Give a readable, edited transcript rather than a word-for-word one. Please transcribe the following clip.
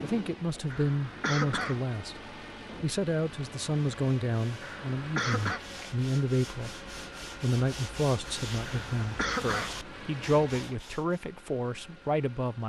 I think it must have been almost the last. We set out as the sun was going down on an evening in the end of April, when the nightly frosts had not yet been. First, he drove it with terrific force right above my